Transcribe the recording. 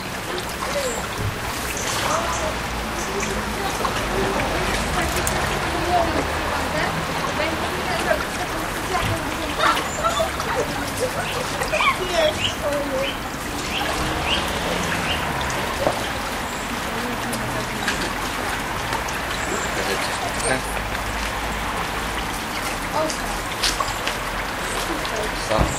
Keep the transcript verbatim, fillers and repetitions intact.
(no speech)